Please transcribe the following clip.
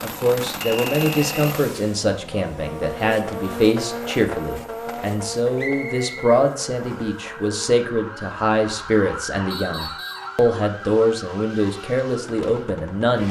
Of course, there were many discomforts in such camping that had to be faced cheerfully, and so this broad sandy beach was sacred to high spirits and the young. All had doors and windows carelessly open, and none